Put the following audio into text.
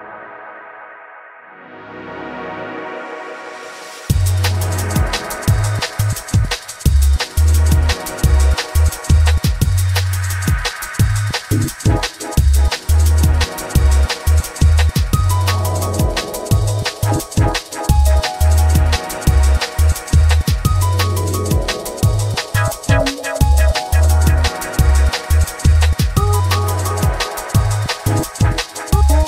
(no speech)